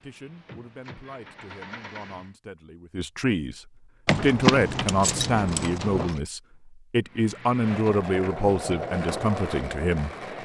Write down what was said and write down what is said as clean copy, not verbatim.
Titian would have been polite to him and gone on steadily with his trees. Tintoret cannot stand the ignobleness. It is unendurably repulsive and discomforting to him.